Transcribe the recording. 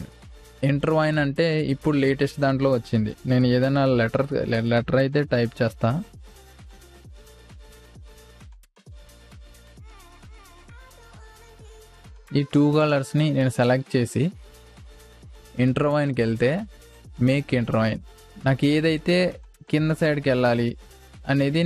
ఇంటర్వైన్ అంటే ఇప్పుడు లేటెస్ట్ దాంట్లో వచ్చింది. నేను ఏదైనా లెటర్ అయితే టైప్ చేస్తా. ఈ 2 కలర్స్ని నేను సెలెక్ట్ చేసి ఇంటర్వైన్కి వెళ్తే మేక్ ఇంటర్వైన్, నాకు ఏదైతే కింద సైడ్కి వెళ్ళాలి అనేది